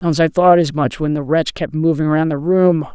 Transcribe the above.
Once I thought as much when the wretch kept moving around the room,